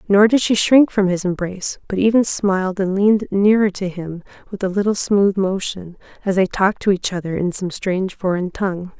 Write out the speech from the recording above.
Nor did she shrink from his embrace, but even smiled and leaned nearer to him with a little smooth motion, as they talked to each other in some strange foreign tongue.